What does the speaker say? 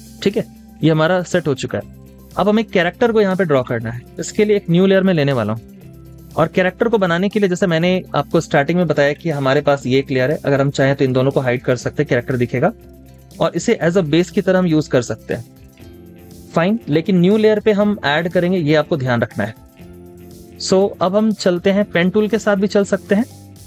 ठीक है, ये हमारा सेट हो चुका है। अब हमें कैरेक्टर को यहाँ पे ड्रॉ करना है। इसके लिए एक न्यू लेयर में लेने वाला हूँ और कैरेक्टर को बनाने के लिए जैसे मैंने आपको स्टार्टिंग में बताया कि हमारे पास ये एक लेयर है, अगर हम चाहें तो इन दोनों को हाइड कर सकते हैं, कैरेक्टर दिखेगा और इसे एज अ बेस की तरह हम यूज कर सकते हैं, फाइन। लेकिन न्यू लेयर पे हम ऐड करेंगे, ये आपको ध्यान रखना है। सो अब हम चलते हैं, पेन टूल के साथ भी चल सकते हैं